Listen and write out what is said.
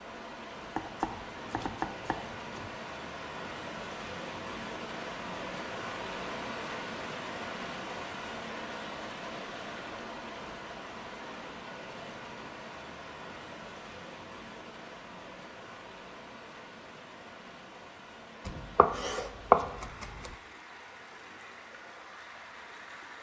(no speech)